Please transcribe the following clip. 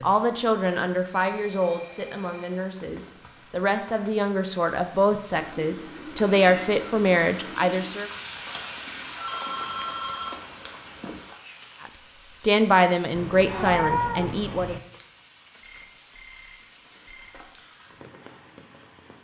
All the children under 5 years old sit among the nurses. The rest of the younger sort of both sexes, till they are fit for marriage, either stand by them in great silence and eat what is